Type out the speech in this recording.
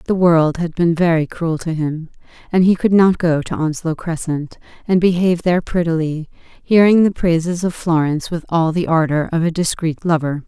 The world had been very cruel to him, and he could not go to Onslow Crescent and behave there prettily, hearing the praises of Florence with all the ardour of a discreet lover.